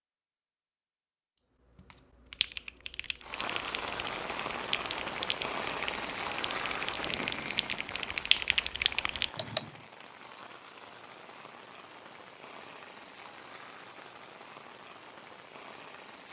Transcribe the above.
(no speech)